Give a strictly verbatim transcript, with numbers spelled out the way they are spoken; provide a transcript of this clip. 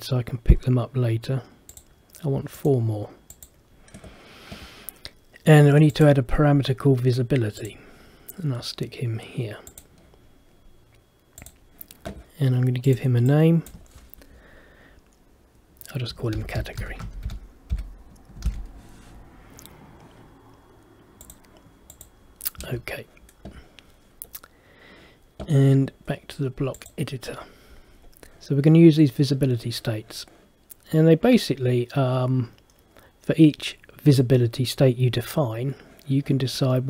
so I can pick them up later. I want four more. And I need to add a parameter called visibility, and I'll stick him here. And I'm going to give him a name. I'll just call him category. Okay. And back to the block editor. So we're going to use these visibility states, and they basically um, for each visibility state you define, you can decide